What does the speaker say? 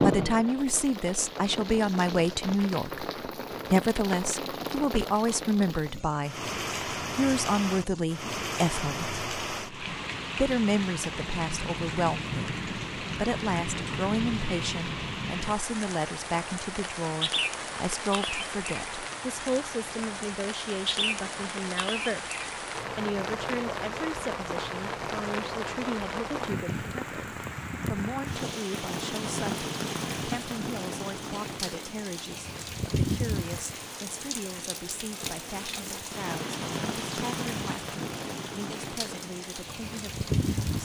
By the time you receive this, I shall be on my way to New York. Nevertheless, you will be always remembered by yours unworthily, Ethel. Bitter memories of the past overwhelmed me, but at last, growing impatient and tossing the letters back into the drawer, I strove to forget. This whole system of negotiation Buckingham now reversed, and he overturned every supposition on which the treaty had hitherto been protected. From morn to eve on show Sunday, Campden Hill is always blocked by the carriages of the curious, and studios are besieged by fashionable crowds, with chatter and laughter, mingled presently with the clinking of teeth,